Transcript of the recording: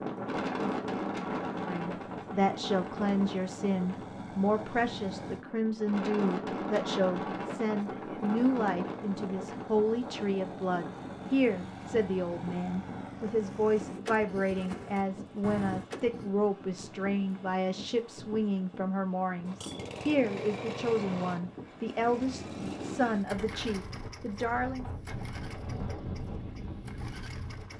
that shall cleanse your sin, more precious the crimson dew that shall send new life into this holy tree of blood. Here, said the old man, with his voice vibrating as when a thick rope is strained by a ship swinging from her moorings. Here is the chosen one, the eldest son of the chief, the darling